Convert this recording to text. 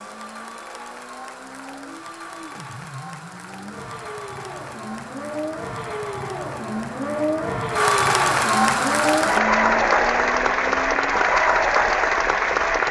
(no speech)